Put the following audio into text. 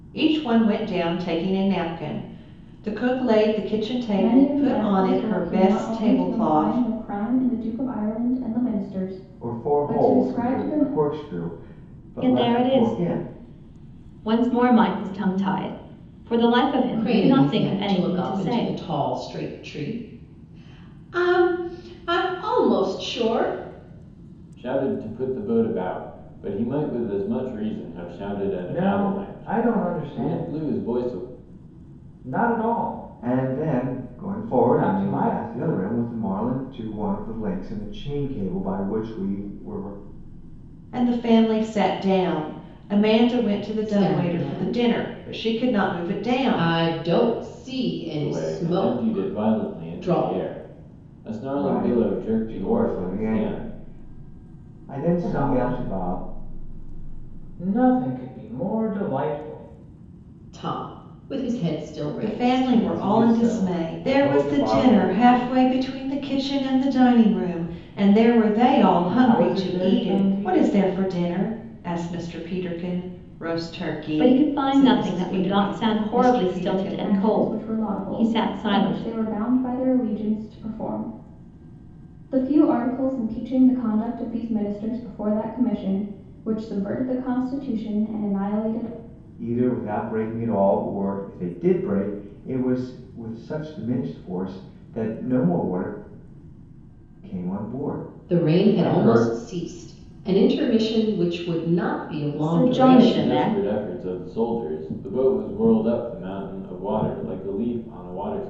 Each one went down taking a napkin. The cook laid the kitchen table, put on it her best tablecloth. The crown in the Duke of Ireland and the ministers. Or 4 holes in the corkscrew. And there it is. Yeah. Once more Mike was tongue-tied. For the life of him, he could not think of anything to say. Into the tall, straight tree. I'm almost sure. Shouted to put the boat about, but he might with as much reason have shouted at an avalanche. I don't understand. He blew his voice away. Not at all. And then, going forward, not to my house, the other end was the marlin to one of the links in the chain cable by which we were. And the family sat down. Amanda went to the dumbwaiter for the dinner, but she could not move it down. I don't see any smoke. And emptied it violently into the air. A snarling billow jerked the oar from his hand. I then sung out to Bob. Nothing could be more delightful. Tom, with his head still raised. The family were all in dismay. There was the dinner halfway between the kitchen and the dining room, and there were they all hungry to eat it. What is there for dinner? Asked Mr. Peterkin. Roast turkey. But he could find nothing that would not sound horribly stilted and cold. He sat silent. They were bound by their allegiance to perform. The few articles impeaching the conduct of these ministers before that commission, which subverted the Constitution and annihilated either without breaking at all, or if they did break, it was with such diminished force that no more water came on board. The rain had almost ceased, an intermission which would not be of long duration. Desperate efforts of the soldiers, the boat was whirled up the mountain of water like a leaf on a water